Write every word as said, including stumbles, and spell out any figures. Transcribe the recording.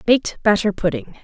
Baked batter pudding.